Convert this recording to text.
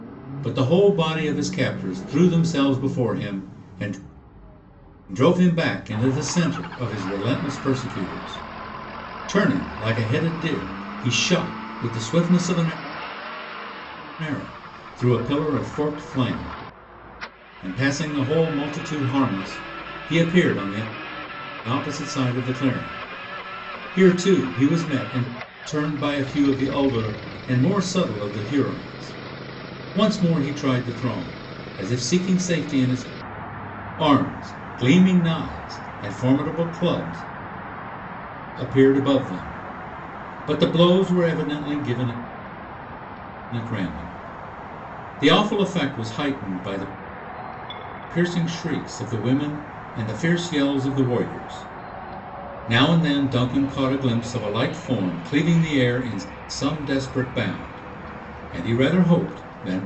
But the whole body of his captors threw themselves before him and drove him back into the center of his relentless persecutors. Turning like a headed deer, he shot with the swiftness of an arrow through a pillar of forked flame, and passing the whole multitude harmless, he appeared on the opposite side of the clearing. Here, too, he was met and turned by a few of the older and more subtle of the Hurons. Once more he tried the throne, as if seeking safety in his arms. Gleaming knives and formidable clubs appeared above them, but the blows were evidently given at random. The awful effect was heightened by the piercing shrieks of the women and the fierce yells of the warriors. Now and then Duncan caught a glimpse of a light form cleaving the air in some desperate bound, and he rather hoped